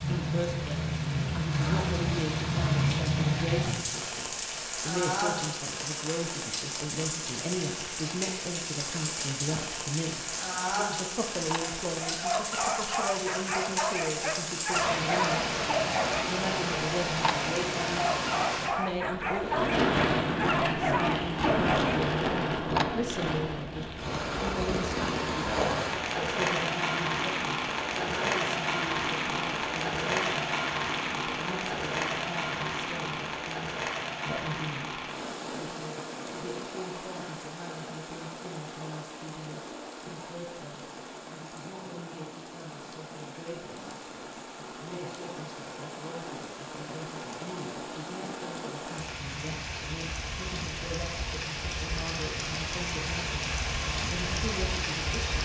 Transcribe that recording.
because I'm not going to be able to find a second grade. The mere talking about the growth of it is basically anyway. We've met into the council direct to me. That's a properly employment. It's just a couple of tried it in business series. I think it's good for me. Imagine what the work is like. May and all. Listen,